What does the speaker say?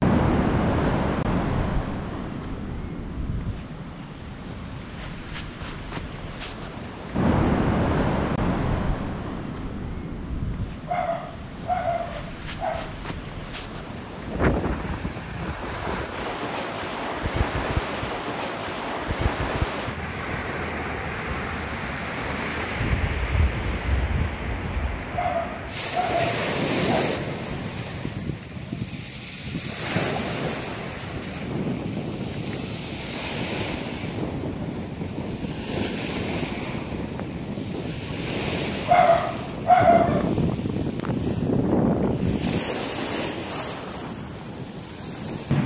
(no speech)